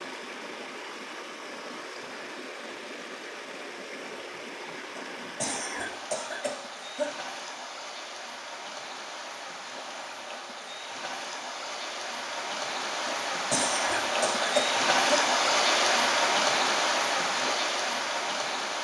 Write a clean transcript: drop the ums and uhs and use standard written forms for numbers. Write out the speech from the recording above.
(no speech)